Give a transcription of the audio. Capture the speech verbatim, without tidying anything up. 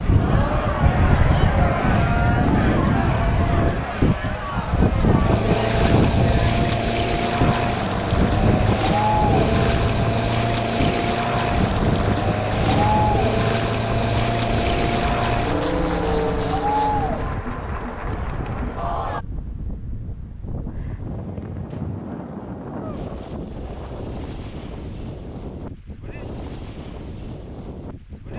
(no speech)